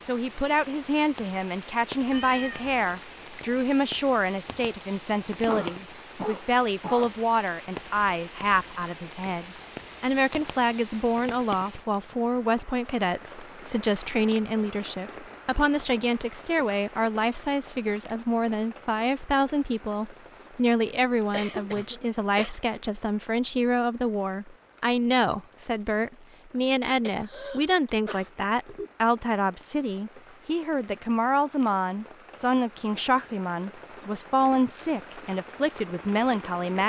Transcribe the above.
So he put out his hand to him, and catching him by his hair, drew him ashore in a state of insensibility, with belly full of water and eyes half out of his head. An American flag is borne aloft while 4 West Point cadets suggest training and leadership. Upon this gigantic stairway are life-size figures of more than 5,000 people, nearly every one of which is a life sketch of some French hero of the war. "I know," said Bert. "Me and Edna, we done things like that." Outside Ob City, he heard that Kamar al-Zaman, son of King Shahriman, was fallen sick and afflicted with melancholy madness.